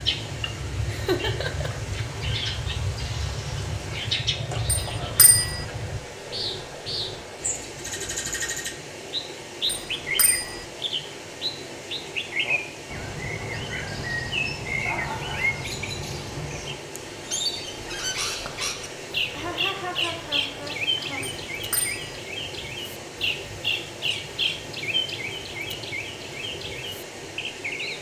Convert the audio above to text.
(no speech)